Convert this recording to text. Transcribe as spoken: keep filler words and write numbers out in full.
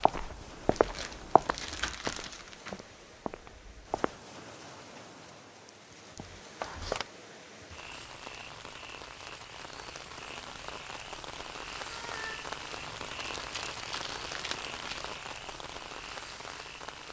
(no speech)